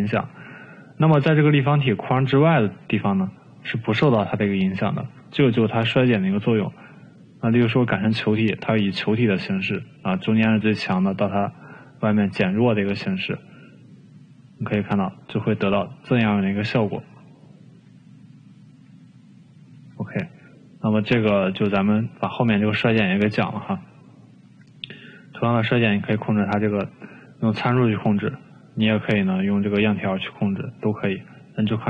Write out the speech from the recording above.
影响。那么在这个立方体框之外的地方呢，是不受到它的一个影响的，只有它衰减的一个作用。例如说改成球体，它以球体的形式中间是最强的，到它外面减弱的一个形式，你可以看到就会得到这样的一个效果。OK， 那么这个就咱们把后面这个衰减也给讲了哈。同样的衰减，你可以控制它这个用参数去控制，你也可以呢用这个样条去控制，都可以。那就看